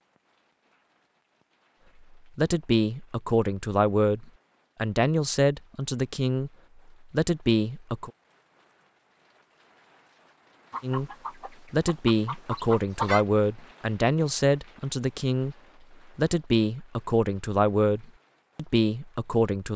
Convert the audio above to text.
Let it be according to thy word. And Daniel said unto the king, Let it be according to thy word. And Daniel said unto the king, Let it be according to thy word. Let it be according to